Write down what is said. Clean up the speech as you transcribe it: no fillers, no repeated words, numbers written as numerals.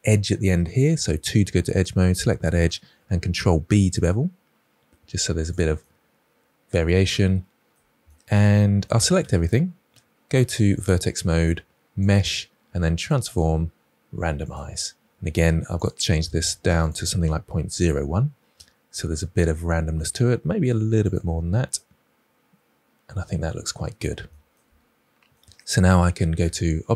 edge at the end here. So 2 to go to edge mode, select that edge and Control B to bevel, just so there's a bit of variation. And I'll select everything, go to vertex mode, mesh, and then transform, randomize. And again, I've got to change this down to something like 0.01. So there's a bit of randomness to it, maybe a little bit more than that. And I think that looks quite good. So now I can go to